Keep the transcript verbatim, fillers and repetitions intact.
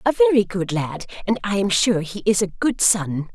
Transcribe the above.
A very good lad, and I am sure he is a good son.